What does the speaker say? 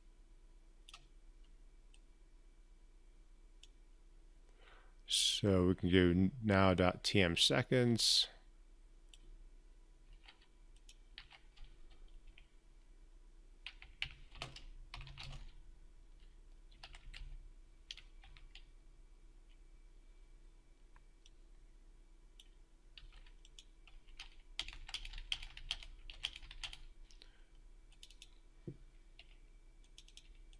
So we can do now.tm seconds.